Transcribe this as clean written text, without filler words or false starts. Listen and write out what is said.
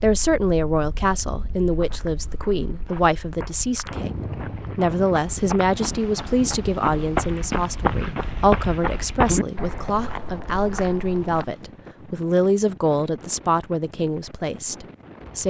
There is certainly a royal castle, in the which lives the queen, the wife of the deceased king. Nevertheless, his majesty was pleased to give audience in this hostelry, all covered expressly with cloth of Alexandrine velvet, with lilies of gold at the spot where the king was placed.